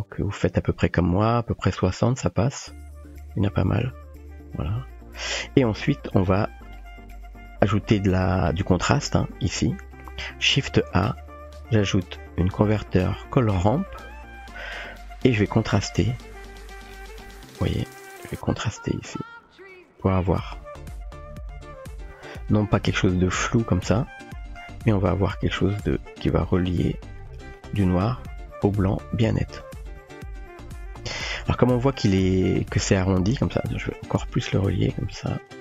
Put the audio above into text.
Donc vous faites à peu près comme moi, à peu près 60, ça passe. Il y en a pas mal. Voilà. Et ensuite, on va ajouter du contraste, hein, ici. Shift A, j'ajoute une converteur color ramp et je vais contraster. Vous voyez, je vais contraster ici pour avoir non pas quelque chose de flou comme ça, mais on va avoir quelque chose qui va relier du noir au blanc bien net. Alors comme on voit que c'est arrondi comme ça, je vais encore plus le relier comme ça.